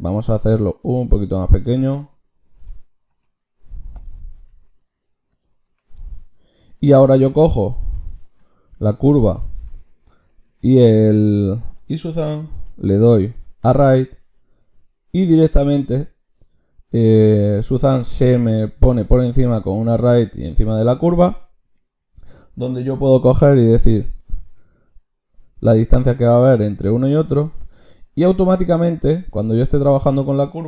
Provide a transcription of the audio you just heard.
Vamos a hacerlo un poquito más pequeño. Y ahora yo cojo la curva y el Isuzan, le doy a Right y directamente Suzanne se me pone por encima con una Right y encima de la curva, donde yo puedo coger y decir la distancia que va a haber entre uno y otro, y automáticamente cuando yo esté trabajando con la curva